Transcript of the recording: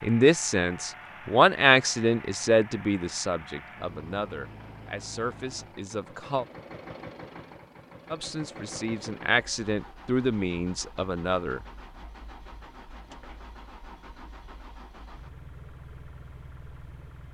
In this sense, one accident is said to be the subject of another, as surface is of color. Substance receives an accident through the means of another.